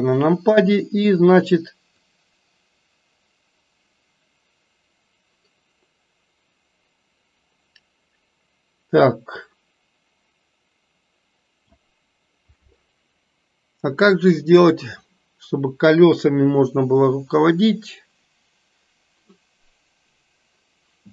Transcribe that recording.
на нампаде и, значит, так. А как же сделать, чтобы колесами можно было руководить?